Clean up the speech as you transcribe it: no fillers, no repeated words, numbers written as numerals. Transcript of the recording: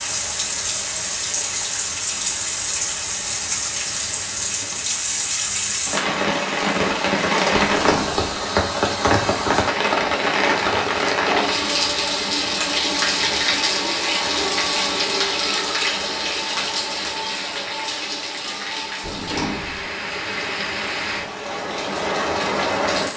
(no speech)